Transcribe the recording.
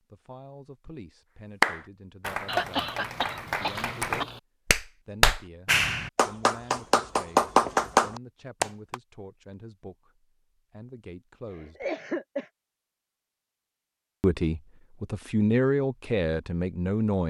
The files of police penetrated into their other bags. Then the deer, then the man with the spade, then the chaplain with his torch and his book, and the gate closed. With a funereal care to make no noise.